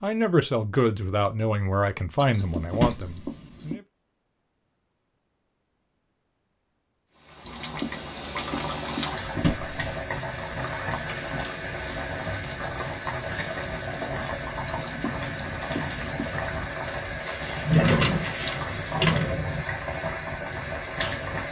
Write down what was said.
I never sell goods without knowing where I can find them when I want them.